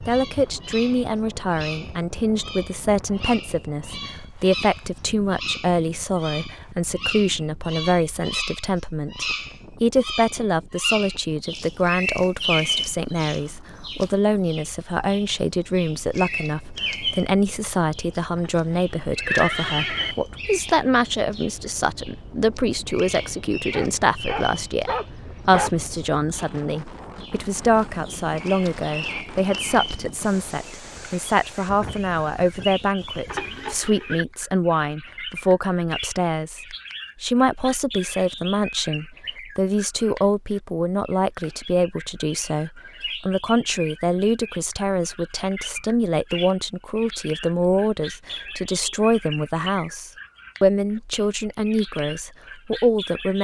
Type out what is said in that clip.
Delicate, dreamy and retiring, and tinged with a certain pensiveness, the effect of too much early sorrow and seclusion upon a very sensitive temperament, Edith better loved the solitude of the grand old forest of St. Mary's, or the loneliness of her own shaded rooms at Luckenough, than any society the humdrum neighbourhood could offer her. What was that matter of Mr. Sutton, the priest who was executed in Stafford last year? Asked Mr. John suddenly. It was dark outside long ago. They had supped at sunset and sat for half an hour over their banquet of sweetmeats and wine before coming upstairs. She might possibly save the mansion, though these two old people were not likely to be able to do so. On the contrary, their ludicrous terrors would tend to stimulate the wanton cruelty of the marauders to destroy them with the house. Women, children and negroes were all that remained.